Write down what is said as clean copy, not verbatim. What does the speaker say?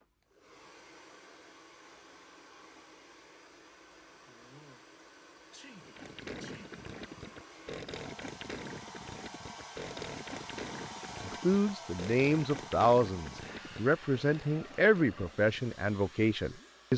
Includes the names of thousands, representing every profession and vocation.